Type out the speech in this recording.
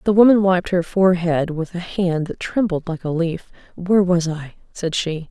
The woman wiped her forehead with a hand that trembled like a leaf. "Where was I?" said she.